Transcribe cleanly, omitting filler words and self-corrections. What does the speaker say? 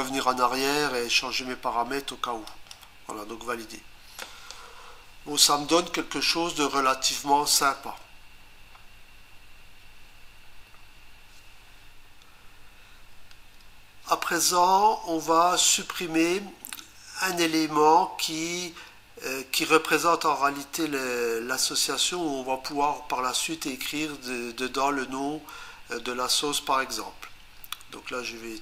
revenir en arrière et changer mes paramètres au cas où. Voilà, donc valider. Bon, ça me donne quelque chose de relativement sympa. À présent, on va supprimer un élément qui représente en réalité l'association où on va pouvoir par la suite écrire dedans le nom de la sauce par exemple. Donc là, je vais